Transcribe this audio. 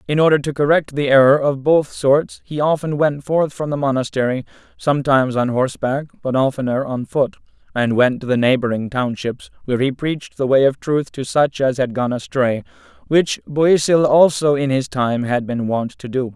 In order to correct the error of both sorts, he often went forth from the monastery, sometimes on horseback, but oftener on foot, and went to the neighboring townships, where he preached the way of truth to such as had gone astray, which Boisil also in his time had been wont to do.